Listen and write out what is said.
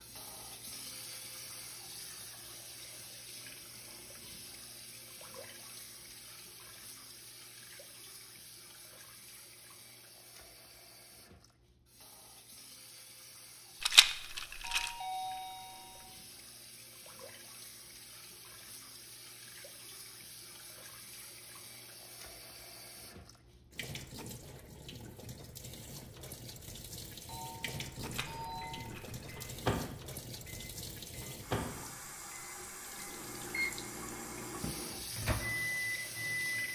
(no speech)